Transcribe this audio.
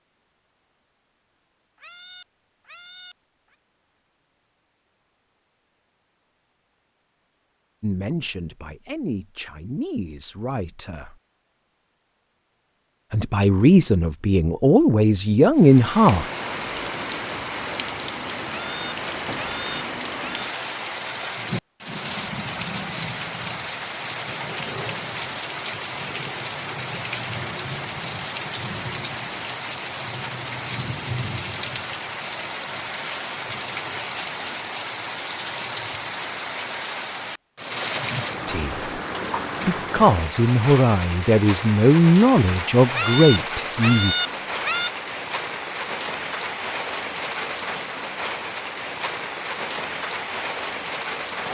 Mentioned by any Chinese writer. And by reason of being always young in heart, because in Horai there is no knowledge of great evil.